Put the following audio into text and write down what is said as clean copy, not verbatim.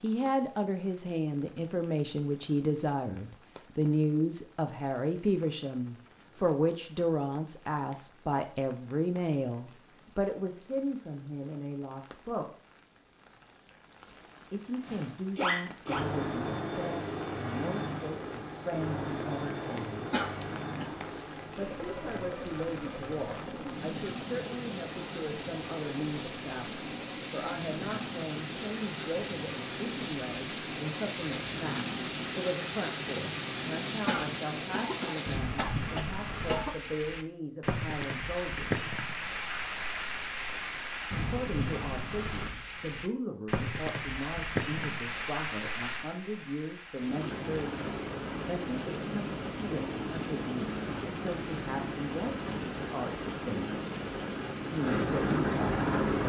He had under his hand the information which he desired, the news of Harry Feversham, for which Durrance asked by every mail, but it was hidden from him in a locked book. If you can do that, it will be the best and most faithful friend you ever had. But since I was too lazy to walk, I should certainly have prepared some other means of travel, for I had not thrown Tony's jolted and sleeping leg in something as fast. It was a front porch, and I found myself half on the ground and half across the bare knees of Italian soldiers. According to our figures, the Boulevard ought to march into this grotto 100 years from next Thursday, but he is quite still 100 years, so perhaps he won't have the heart to finish. He was looking up.